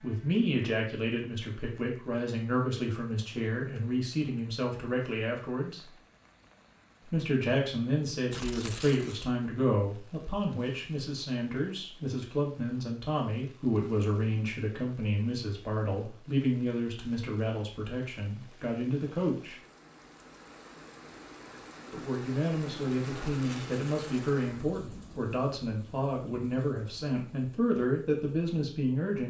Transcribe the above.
"With me!" ejaculated Mr. Pickwick, rising nervously from his chair and reseating himself directly afterwards. Mr. Jackson then said he was afraid it was time to go; upon which Mrs. Sanders, Mrs. Plumpkins, and Tommy, who it was arranged should accompany Mrs. Bardell, leaving the others to Mr. Rattle's protection, got into the coach, but were unanimously of opinion that it must be very important, or Dodson and Fogg would never have sent, and further, that the business being urgent,